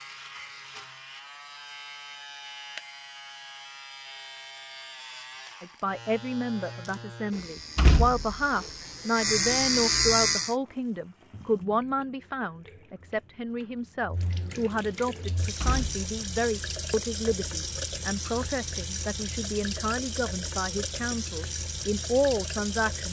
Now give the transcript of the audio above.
by every member of that assembly, while perhaps neither there nor throughout the whole kingdom could one man be found, except Henry himself, who had adopted precisely these very for his liberty, and protesting that he should be entirely governed by his council in all transactions